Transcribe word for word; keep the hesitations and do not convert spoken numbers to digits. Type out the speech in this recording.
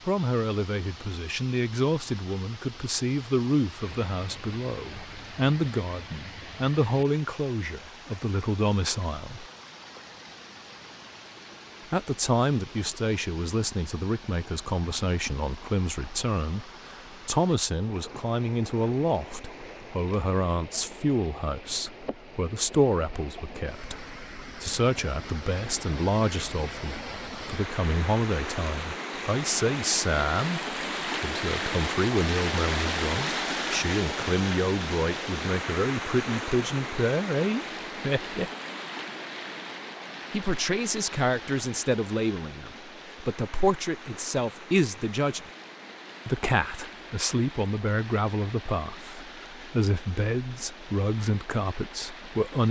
From her elevated position the exhausted woman could perceive the roof of the house below, and the garden, and the whole enclosure of the little domicile. At the time that Eustacia was listening to the brickmaker's conversation on Clem's return, Thomasin was climbing into a loft over her aunt's fuel house, where the store apples were kept, to search out the best and largest of them for the coming holiday time. "I say, Sam," observed Humphrey when the old man was gone, "she and Clem Yeobright would make a very pretty pigeon pair, eh?" He portrays his characters instead of labeling them, but the portrait itself is the judgment. The cat, asleep on the bare gravel of the path, as if beds, rugs, and carpets were